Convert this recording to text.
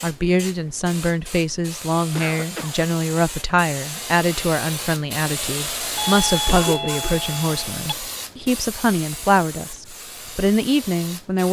Our bearded and sunburned faces, long hair, and generally rough attire, added to our unfriendly attitude, must have puzzled the approaching horseman. Heaps of honey and flower dust. But in the evening, when there